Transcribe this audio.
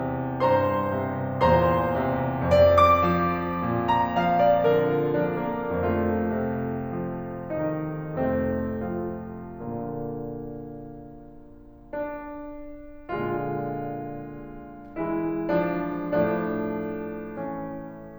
(no speech)